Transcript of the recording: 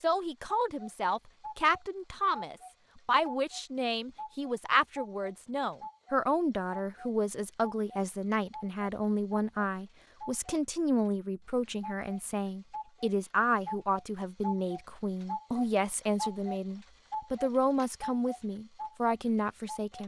So he called himself Captain Thomas, by which name he was afterwards known. Her own daughter, who was as ugly as the night and had only one eye, was continually reproaching her and saying, "It is I who ought to have been made queen." "Oh yes," answered the maiden, "but the roe must come with me, for I cannot forsake him."